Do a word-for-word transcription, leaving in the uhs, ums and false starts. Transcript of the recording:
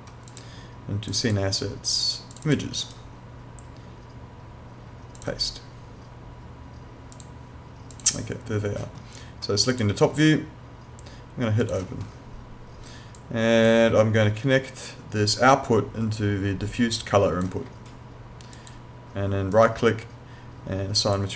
into scene assets, images, paste. Okay, there they are. So selecting the top view, I'm going to hit open. And I'm going to connect this output into the diffused color input. And then right click and assign material.